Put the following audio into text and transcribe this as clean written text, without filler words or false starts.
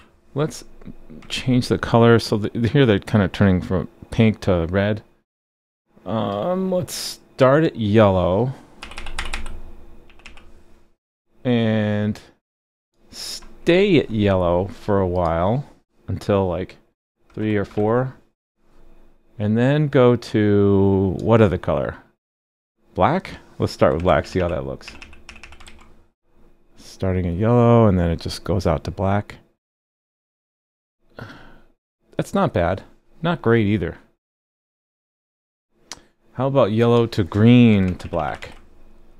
Let's change the color. So here they're kind of turning from pink to red. Let's start at yellow. And stay at yellow for a while until like 3 or 4. And then go to what other color? Black? Let's start with black, see how that looks. Starting at yellow and then it just goes out to black. That's not bad. Not great either. How about yellow to green to black?